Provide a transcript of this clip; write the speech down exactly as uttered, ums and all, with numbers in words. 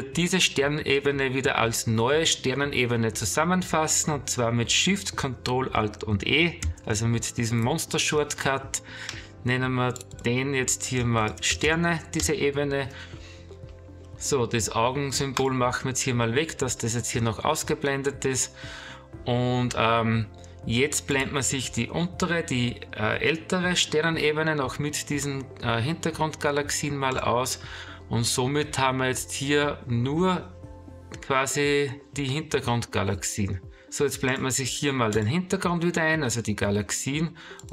diese Sternenebene wieder als neue Sternenebene zusammenfassen, und zwar mit Shift, Control, Alt und E, also mit diesem Monster-Shortcut. Nennen wir den jetzt hier mal Sterne, diese Ebene. So, das Augensymbol machen wir jetzt hier mal weg, dass das jetzt hier noch ausgeblendet ist. Und ähm, jetzt blendet man sich die untere, die äh, ältere Sternenebene noch mit diesen äh, Hintergrundgalaxien mal aus. Und somit haben wir jetzt hier nur quasi die Hintergrundgalaxien. So, jetzt blendet man sich hier mal den Hintergrund wieder ein, also die Galaxien.